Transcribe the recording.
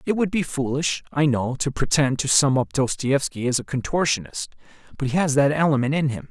It would be foolish, I know, to pretend to sum up Dostoevsky as a contortionist, but he has that element in him.